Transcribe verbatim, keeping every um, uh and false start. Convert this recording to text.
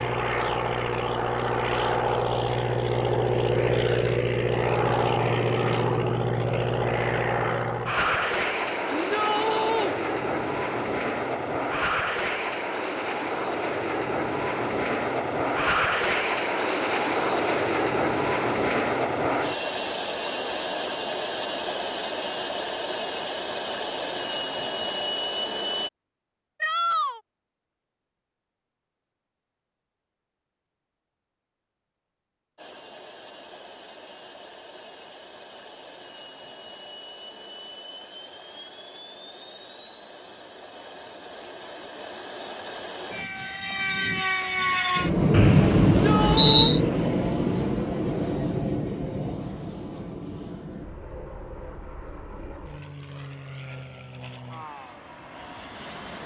(no speech)